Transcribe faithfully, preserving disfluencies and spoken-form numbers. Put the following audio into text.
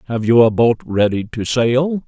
Have you a boat ready to sail?